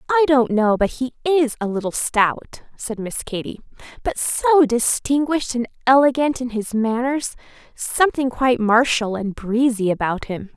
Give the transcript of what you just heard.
"I don't know, but he is a little stout," said Miss Katy, "but so distinguished and elegant in his manners, something quite martial and breezy about him."